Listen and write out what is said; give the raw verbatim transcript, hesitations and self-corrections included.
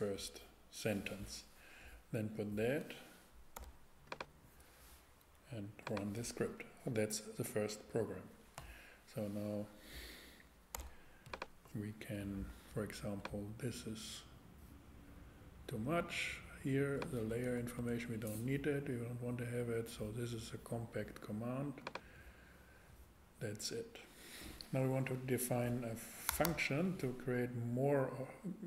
first sentence. Then put that and run the script. That's the first program. So now we can, for example, this is too much. Here, the layer information, we don't need it, we don't want to have it, so this is a compact command. That's it. Now we want to define a function to create more